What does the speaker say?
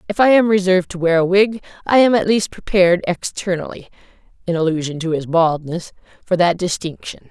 If I am reserved to wear a wig, I am at least prepared externally, in allusion to his baldness, for that distinction.